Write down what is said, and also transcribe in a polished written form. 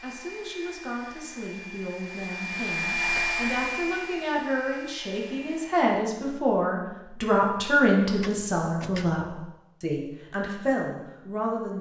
As soon as she was gone to sleep, the old man came, and after looking at her and shaking his head as before, dropped her into the cellar below, and fell rather than